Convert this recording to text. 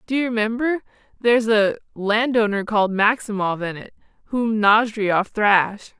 Do you remember? There's a landowner called Maximov in it, whom Nozdryov thrashed.